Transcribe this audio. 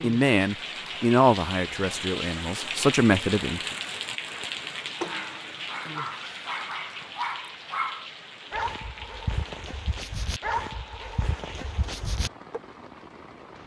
In man, in all the higher terrestrial animals, such a method of